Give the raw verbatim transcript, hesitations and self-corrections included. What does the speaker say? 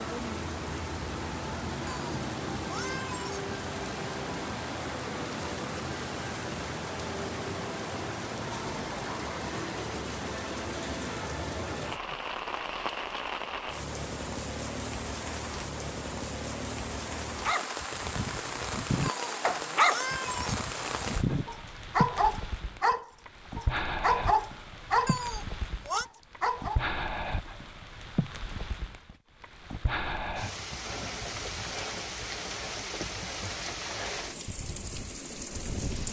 (no speech)